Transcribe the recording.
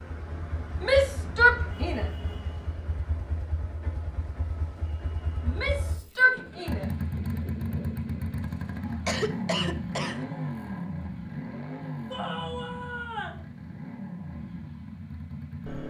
Mr. Peanut. Mr. Peanut. Forward!